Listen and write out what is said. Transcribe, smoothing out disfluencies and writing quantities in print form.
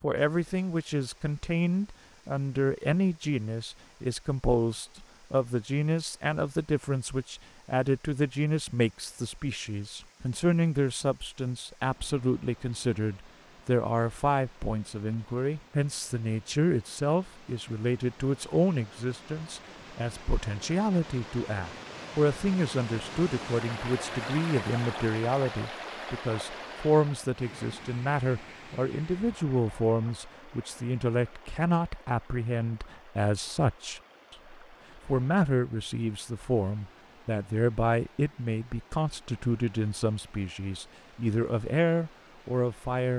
For everything which is contained under any genus is composed of the genus and of the difference which added to the genus makes the species. Concerning their substance absolutely considered, there are 5 points of inquiry. Hence the nature itself is related to its own existence as potentiality to act. For a thing is understood according to its degree of immateriality, because forms that exist in matter are individual forms which the intellect cannot apprehend as such. For matter receives the form, that thereby it may be constituted in some species, either of air or of fire